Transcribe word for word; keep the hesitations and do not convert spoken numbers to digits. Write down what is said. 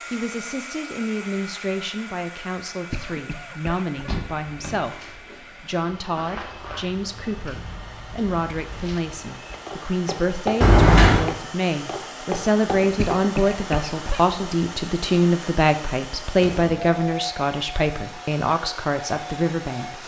He was assisted in the administration by a council of three, nominated by himself: John Todd, James Cooper, and Roderick Finlayson. The Queen's birthday, the twenty-fourth of May, was celebrated on board the vessel Bottle Deep to the tune of the bagpipes played by the governor's Scottish piper, in ox carts up the river bank.